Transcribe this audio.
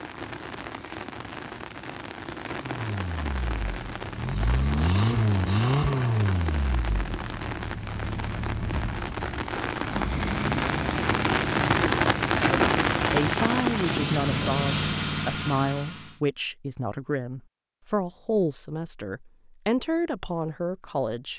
A sigh which is not a sob, a smile which is not a grin, for a whole semester, entered upon her college